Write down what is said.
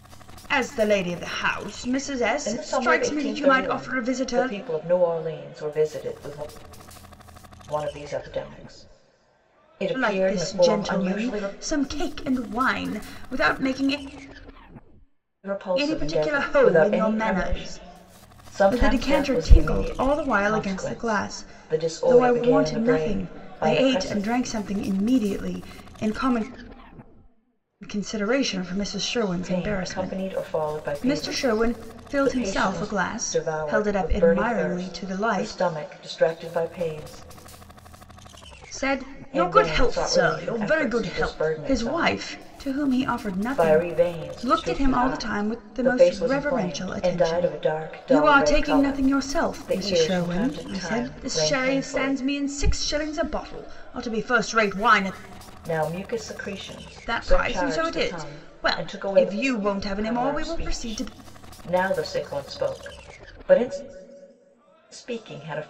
As the lady of the house, Mrs. S. strikes me that you might offer a visitor. The people of New Orleans were visited with one of these epidemics. It like this gentleman, some cake and wine, without making it any particular hole in your manners. The decanter tinkled all the while against the glass. Though I wanted nothing, I ate and drank something immediately, in common consideration for Mrs. Sherwin's embarrassment. Mr. Sherwin filled himself a glass, held it up admiringly to the light, said, "Your good health, sir, your very good health." His wife, to whom he offered nothing, looked at him all the time with the most reverential attention. "You are taking nothing yourself, Mrs. Sherwin," I said. "This sherry stands me in 6 shillings a bottle. Ought to be first-rate wine at mucus secretions. That price, and so it is. Well, if you won't have any more, we will proceed to..." Now the sick one spoke, but in speaking had a